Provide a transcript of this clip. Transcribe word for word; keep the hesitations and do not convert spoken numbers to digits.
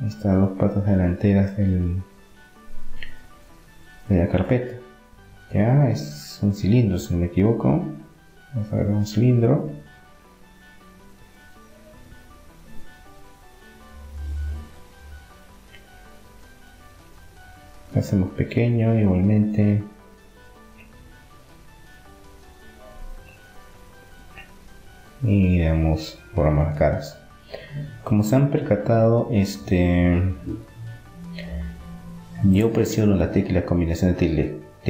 estas dos patas delanteras del, de la carpeta. Ya es un cilindro, si no me equivoco. Vamos a ver un cilindro. Lo hacemos pequeño igualmente. Y damos por ambas caras. Como se han percatado, este yo presiono la tecla combinación de, tecla,